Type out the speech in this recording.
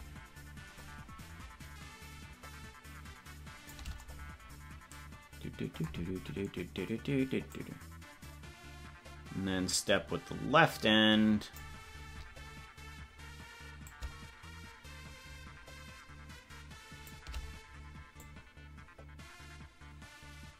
And then step with the left end.